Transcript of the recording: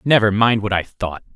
Never mind what I thought.